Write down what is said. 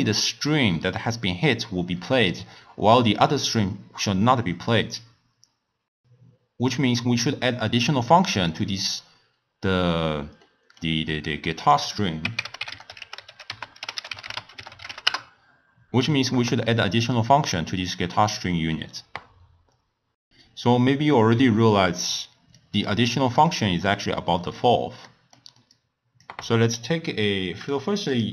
the string that has been hit will be played, while the other string should not be played. Which means we should add additional function to this the guitar string. Which means we should add additional function to this guitar string unit. So maybe you already realize the additional function is actually about the fourth. So let's take a, so firstly,